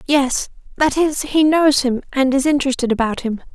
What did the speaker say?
Yes, that is, he knows him and is interested about him.